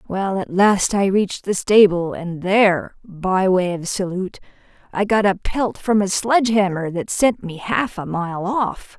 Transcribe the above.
Well, at last I reached the stable, and there, by way of salute, I got a pelt from a sledgehammer that sent me 1/2 a mile off.